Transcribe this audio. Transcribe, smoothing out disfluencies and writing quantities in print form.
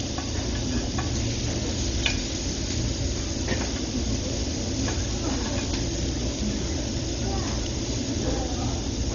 (no speech)